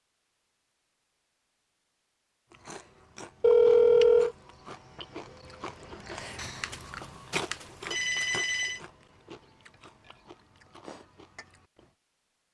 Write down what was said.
(no speech)